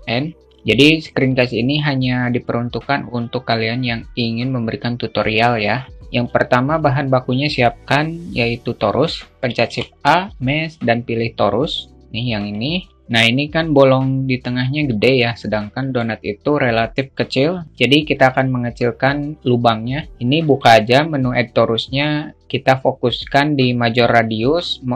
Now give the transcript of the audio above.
Jadi screencast ini hanya diperuntukkan untuk kalian yang ingin memberikan tutorial ya. Yang pertama, bahan bakunya siapkan yaitu torus, pencet shift A, mesh, dan pilih torus. Nih yang ini. Nah ini kan bolong di tengahnya gede ya, sedangkan donat itu relatif kecil. Jadi kita akan mengecilkan lubangnya. Ini buka aja menu add torusnya, kita fokuskan di major radius,